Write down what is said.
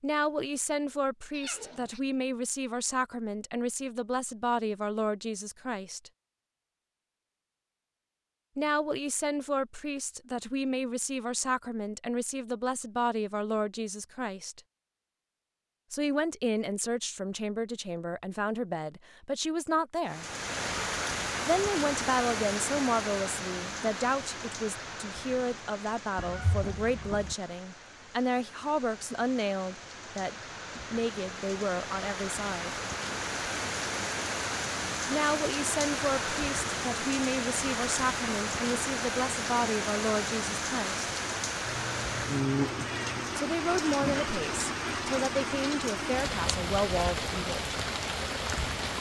Now will ye send for a priest, that we may receive our sacrament and receive the blessed body of our Lord Jesus Christ. Now will ye send for a priest, that we may receive our sacrament and receive the blessed body of our Lord Jesus Christ. So he went in and searched from chamber to chamber, and found her bed, but she was not there. Then they went to battle again so marvelously, that doubt it was to hear of that battle for the great bloodshedding, and their hauberks unnailed, that naked they were on every side. Now will ye send for a priest, that we may receive our sacrament and receive the blessed body of our Lord Jesus Christ. So they rode more than apace, till that they came to a fair castle well walled and good.